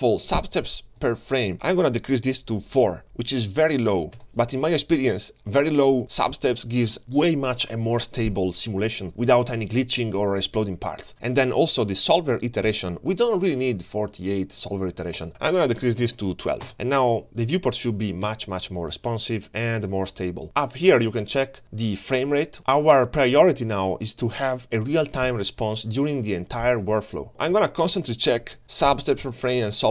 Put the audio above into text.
full substeps per frame. I'm gonna decrease this to 4, which is very low. But in my experience, very low substeps gives way much a more stable simulation without any glitching or exploding parts. And then also the solver iteration, we don't really need 48 solver iteration. I'm gonna decrease this to 12. And now the viewport should be much more responsive and more stable. Up here you can check the frame rate. Our priority now is to have a real-time response during the entire workflow. I'm gonna constantly check substeps per frame and solver